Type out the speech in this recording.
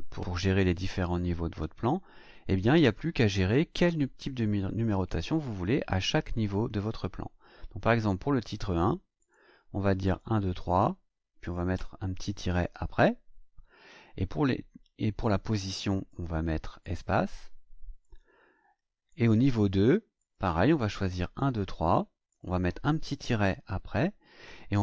pour gérer les différents niveaux de votre plan, eh bien il n'y a plus qu'à gérer quel type de numérotation vous voulez à chaque niveau de votre plan. Donc par exemple pour le titre 1, on va dire 1, 2, 3, puis on va mettre un petit tiret après, et pour la position, on va mettre espace, et au niveau 2, pareil, on va choisir 1, 2, 3, on va mettre un petit tiret après, et